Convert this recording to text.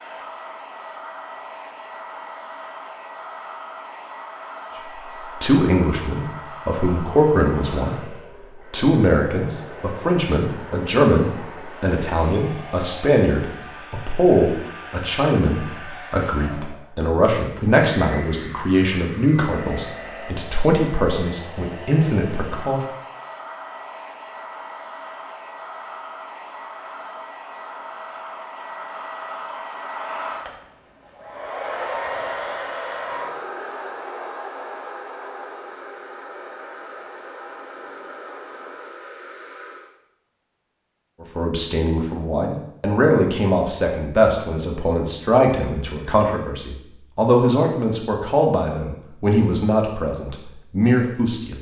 2 Englishmen, of whom Corcoran was one, 2 Americans, a Frenchman, a German, an Italian, a Spaniard, a Pole, a Chinaman, a Greek, and a Russian. The next matter was the creation of new cardinals into 20 persons with infinite precaution. For abstaining from wine, and rarely came off second best when his opponents dragged him into a controversy, although his arguments were called by them, when he was not present, mere fustian.